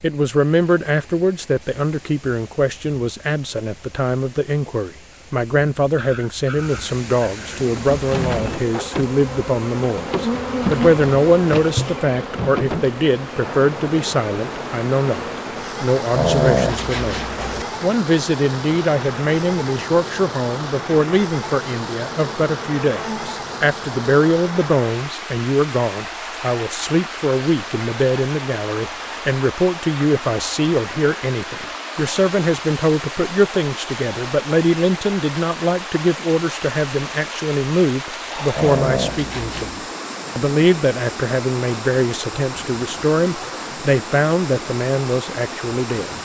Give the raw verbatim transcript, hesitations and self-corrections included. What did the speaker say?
It was remembered afterwards that the underkeeper in question was absent at the time of the inquiry, my grandfather having sent him with some dogs to a brother-in-law of his who lived upon the moors. But whether no one noticed the fact, or if they did, preferred to be silent, I know not. No observations were made. One visit indeed I had made him in his Yorkshire home before leaving for India of but a few days. After the burial of the bones, and you are gone, I will sleep for a week in the bed in the gallery, and report to you if I see or hear anything. Your servant has been told to put your things together, but Lady Linton did not like to give orders to have them actually moved before my speaking to you. I believe that after having made various attempts to restore him, they found that the man was actually dead.